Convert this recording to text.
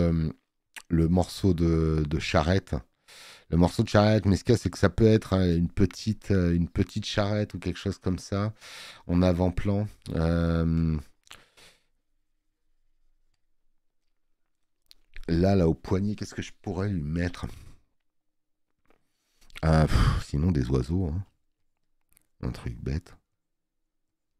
le morceau de charrette. Le morceau de charrette, mais ce qu'il y a, c'est que ça peut être une petite charrette ou quelque chose comme ça, en avant-plan. Là, au poignet, qu'est-ce que je pourrais lui mettre? Sinon, des oiseaux. Hein. Un truc bête.